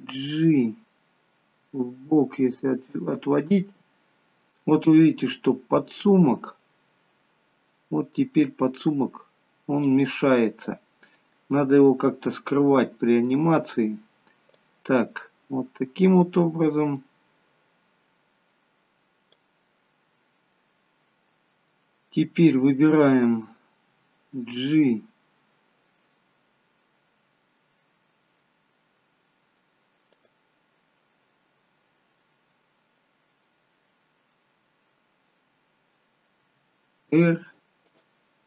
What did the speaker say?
G в бок, если отводить, вот вы видите, что подсумок, вот теперь подсумок, он мешается. Надо его как-то скрывать при анимации. Так, вот таким вот образом. Теперь выбираем G. R.